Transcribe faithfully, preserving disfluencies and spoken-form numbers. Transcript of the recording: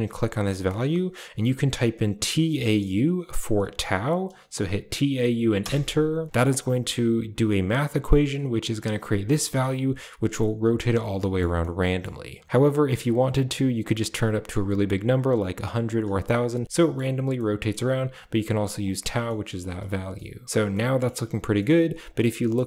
and click on this value, and you can type in T A U for tau. So hit T A U and enter. That is going to do a math equation, which is going to create this value, which will rotate it all the way around randomly. However, if you wanted to, you could just turn it up to a really big number like one hundred or one thousand, so it randomly rotates around, but you can also use tau, which is that value. So now that's looking pretty good, but if you look